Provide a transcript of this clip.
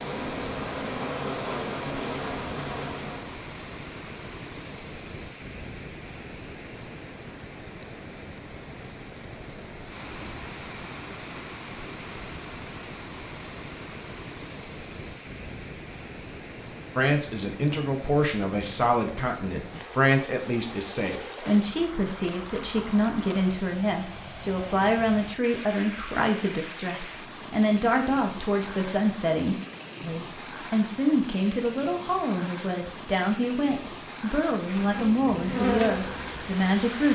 France is an integral portion of a solid continent. France, at least, is safe. When she perceives that she cannot get into her nest, she will fly around the tree uttering cries of distress, and then dart off towards the sun setting, and soon came to the little hollow in the wood. Down he went, burrowing like a mole into the earth. The magic root